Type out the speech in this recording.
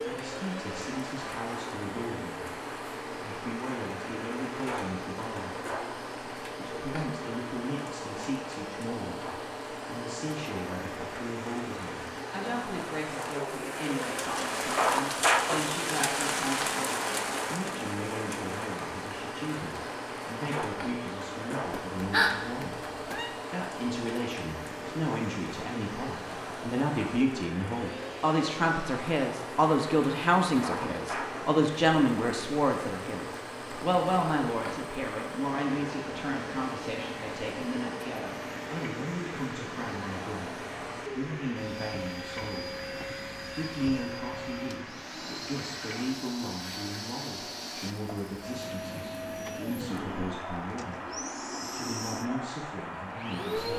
All these trumpets are his. All those gilded housings are his. All those gentlemen wear swords that are his. Well, well, my lord, said Herod, more uneasy at the turn of conversation I take than at the other. Oh, when you come to crown my God, do ye no vain and sorrow? Did ye no party youth, but just the legal law being moral, in order of existences, to insult those who are wrong, to involve no suffering and any